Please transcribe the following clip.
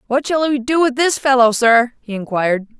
"What shall we do with this fellow, sir?" he inquired.